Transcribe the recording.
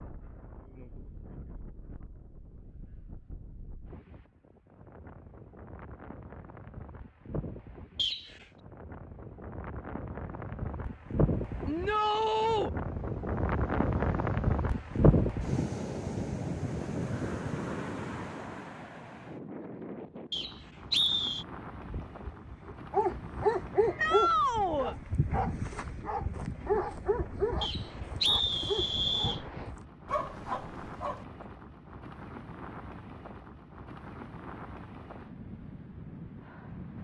No!